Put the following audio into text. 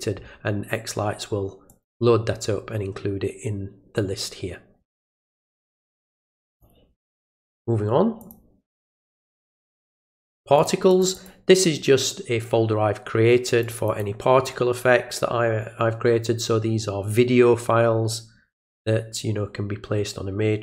and Xlights will load that up and include it in the list here. Moving on. Particles. This is just a folder I've created for any particle effects that I've created. So these are video files that, you know, can be placed on a matrix